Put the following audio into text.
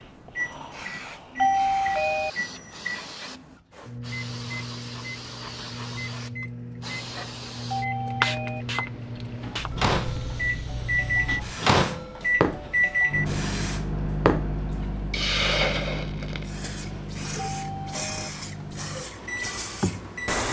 (no speech)